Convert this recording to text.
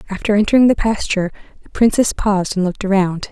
After entering the pasture, the princess paused and looked around.